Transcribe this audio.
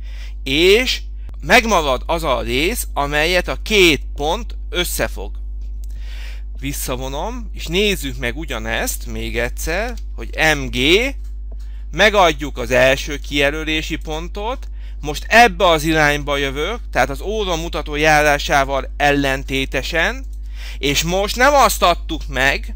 és megmarad az a rész, amelyet a két pont összefog. Visszavonom, és nézzük meg ugyanezt még egyszer, hogy MG, megadjuk az első kijelölési pontot, most ebbe az irányba jövök, tehát az óramutató járásával ellentétesen, és most nem azt adtuk meg,